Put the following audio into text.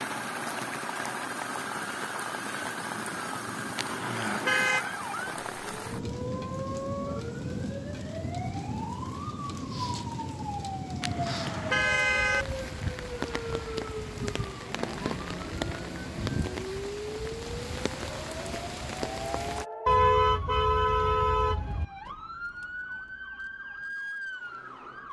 (no speech)